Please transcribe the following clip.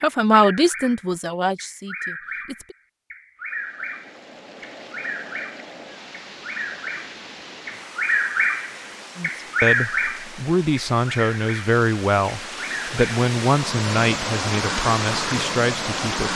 Half a mile distant was a large city. Worthy Sancho knows very well that when once a knight has made a promise, he strives to keep it.